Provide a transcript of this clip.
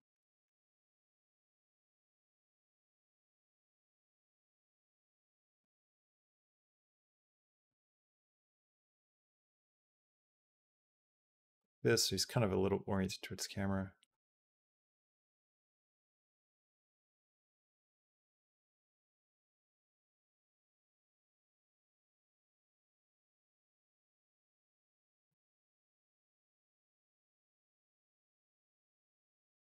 This, he's kind of a little oriented towards camera.